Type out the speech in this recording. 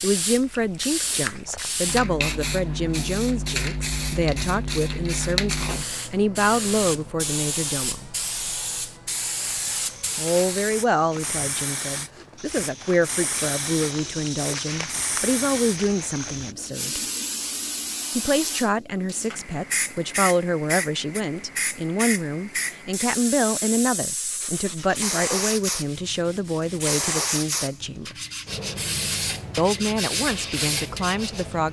With Jim Fred Jinx Jones, the double of the Fred Jim Jones Jinx they had talked with in the servants' hall, and he bowed low before the major domo. "Oh, very well," replied Jim Fred. "This is a queer freak for our brewery to indulge in, but he's always doing something absurd." He placed Trot and her 6 pets, which followed her wherever she went, in one room, and Cap'n Bill in another, and took Button-Bright away with him to show the boy the way to the king's bedchamber. The old man at once began to climb to the frog